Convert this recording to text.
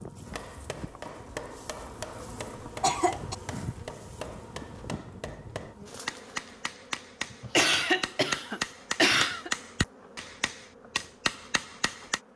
(no speech)